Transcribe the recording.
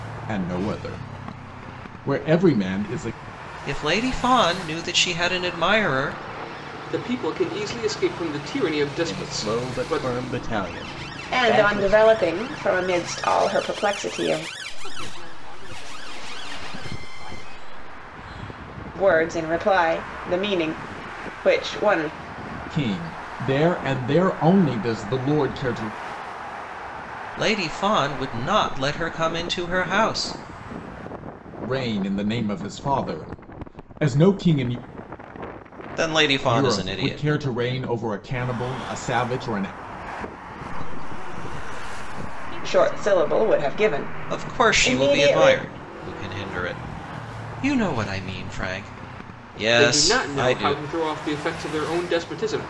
and no other, where every man is a... If Lady Fawn knew that she had an admirer... The people can easily escape from the tyranny of despots. Slow but firm battalion. And on developing, from amidst all her perplexity of words in reply, the meaning, which one... King, there and there only does the Lord care to... Lady Fawn would not let her come into her house. Reign in the name of his father, as no king in... Then Lady Fawn is an idiot. Would care to reign over a cannibal, a savage, or an... Short syllable would have given. Of course she will be admired. Who can hinder it? You know what I mean, Frank. Yes, I do. They do not know how to throw off the effects of their own despotism.